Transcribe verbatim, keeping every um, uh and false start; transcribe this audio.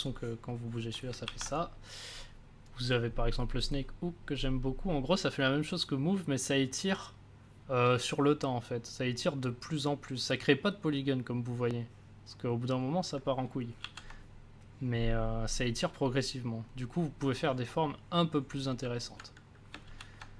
que quand vous bougez celui-là ça fait ça. Vous avez par exemple le Snake Hook que j'aime beaucoup. En gros ça fait la même chose que Move mais ça étire euh, sur le temps en fait. Ça étire de plus en plus. Ça crée pas de polygone comme vous voyez. Parce qu'au bout d'un moment ça part en couille. Mais euh, ça étire progressivement. Du coup vous pouvez faire des formes un peu plus intéressantes.